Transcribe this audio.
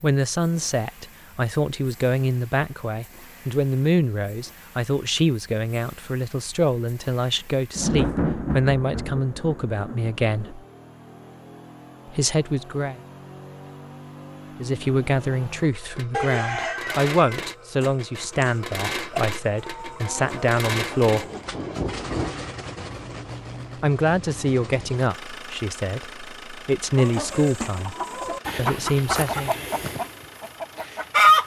When the sun set, I thought he was going in the back way, and when the moon rose, I thought she was going out for a little stroll until I should go to sleep, when they might come and talk about me again. His head was grey, as if he were gathering truth from the ground. "I won't, so long as you stand there," I said, and sat down on the floor. "I'm glad to see you're getting up," she said. "It's nearly school time." Does it seem settled?